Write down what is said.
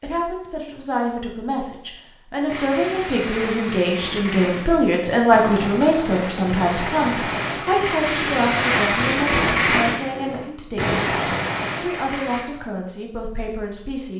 It happened that it was I who took the message, and observing that Digby was engaged in game of billiards, and likely to remain so for some time to come, I decided to go out to the gentleman myself, without saying anything to Digby. 3 other lots of currency, both paper and specie,